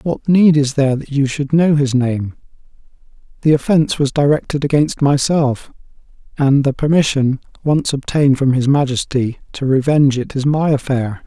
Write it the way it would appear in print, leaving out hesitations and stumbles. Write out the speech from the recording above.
What need is there that you should know his name? The offence was directed against myself, and the permission, once obtained from his Majesty, to revenge it is my affair.